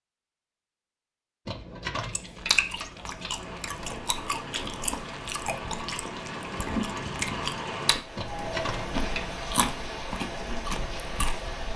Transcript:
(no speech)